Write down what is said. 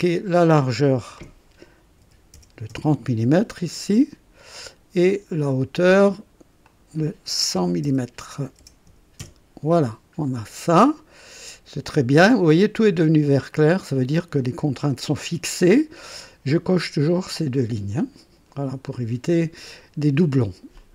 marquer la largeur de 30 mm ici et la hauteur de 100 mm. Voilà, on a ça. C'est très bien. Vous voyez, tout est devenu vert clair. Ça veut dire que les contraintes sont fixées. Je coche toujours ces deux lignes. Voilà, pour éviter des doublons.